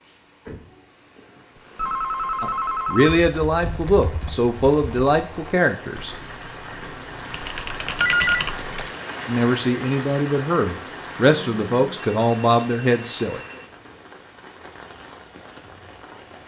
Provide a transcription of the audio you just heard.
Really a delightful book, so full of delightful characters. Never see anybody but her. Rest of the folks could all bob their heads silly.